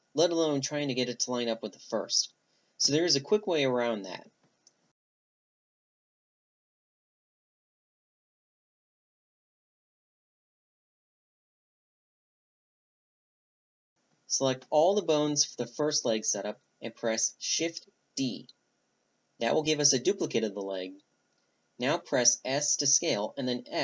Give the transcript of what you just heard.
let alone trying to get it to line up with the first. So there is a quick way around that. Select all the bones for the first leg setup and press Shift-D. That will give us a duplicate of the leg. Now press S to scale and then